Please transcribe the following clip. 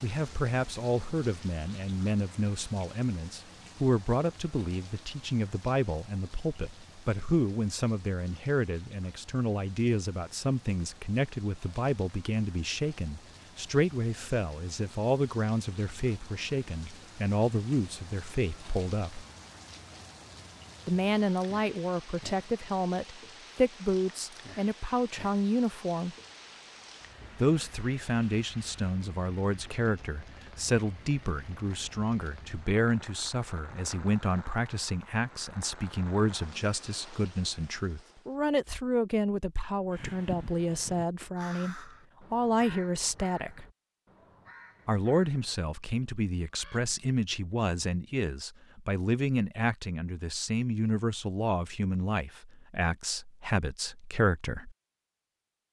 We have perhaps all heard of men, and men of no small eminence, who were brought up to believe the teaching of the Bible and the pulpit, but who, when some of their inherited and external ideas about some things connected with the Bible began to be shaken, straightway fell as if all the grounds of their faith were shaken, and all the roots of their faith pulled up. The man in the light wore a protective helmet, thick boots, and a pouch-hung uniform. Those 3 foundation stones of our Lord's character settled deeper and grew stronger to bear and to suffer as he went on practicing acts and speaking words of justice, goodness, and truth. Run it through again with the power turned up, Leah said, frowning. All I hear is static. Our Lord himself came to be the express image he was and is by living and acting under this same universal law of human life, acts, habits, character.